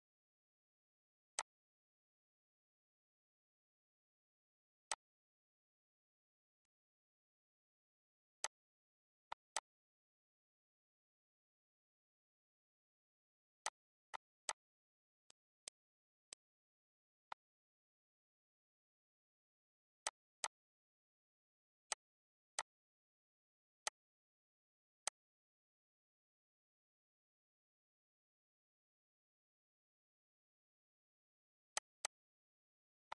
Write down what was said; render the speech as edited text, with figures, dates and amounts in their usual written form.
(no speech)